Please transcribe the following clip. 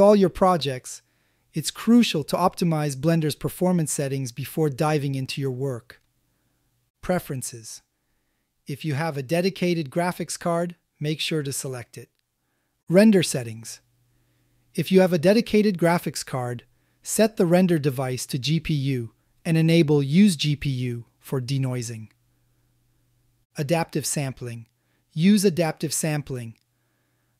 all your projects, it's crucial to optimize Blender's performance settings before diving into your work. Preferences. If you have a dedicated graphics card, make sure to select it. Render settings. If you have a dedicated graphics card, set the render device to GPU and enable Use GPU for denoising. Adaptive sampling. Use adaptive sampling.